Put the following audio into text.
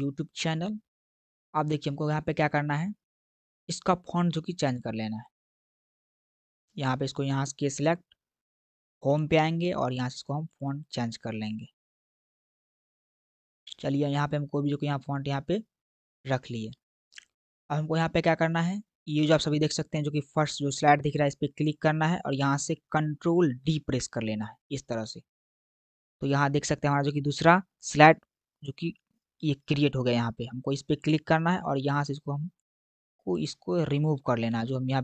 YouTube channel. अब देखिए हमको यहाँ पे क्या करना है, इसका फॉन्ट जो कि चेंज कर लेना है। यहाँ पे इसको यहाँ से सिलेक्ट, होम पे आएंगे और यहाँ से इसको हम फॉन्ट चेंज कर लेंगे। चलिए यहाँ पे हम कोई भी जो कि यहाँ फॉन्ट यहाँ पे रख लिए। अब हमको यहाँ पे क्या करना है, ये जो आप सभी देख सकते हैं जो कि फर्स्ट जो स्लाइड दिख रहा है इस पर क्लिक करना है और यहाँ से कंट्रोल डी प्रेस कर लेना है इस तरह से। तो यहाँ देख सकते हैं हमारा जो कि दूसरा स्लाइड जो कि ये क्रिएट हो गया। यहाँ पे हमको इस पर क्लिक करना है और यहाँ से इसको हमको इसको रिमूव कर लेना है। जो हम यहाँ